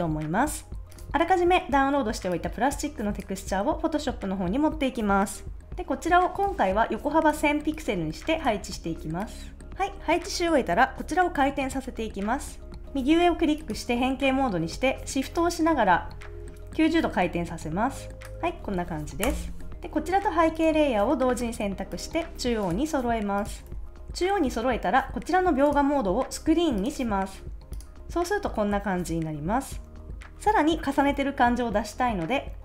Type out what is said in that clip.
と思います。あらかじめダウンロードしておいたプラスチックのテクスチャーを Photoshop の方に持っていきます。で、こちらを今回は横幅1000ピクセルにして配置していきます。はい、配置し終えたらこちらを回転させていきます。右上をクリックして変形モードにしてシフトを押しながら90度回転させます。はい、こんな感じです。で、こちらと背景レイヤーを同時に選択して中央に揃えます。中央に揃えたらこちらの描画モードをスクリーンにします。そうするとこんな感じになります。さらに重ねてる感じを出したいので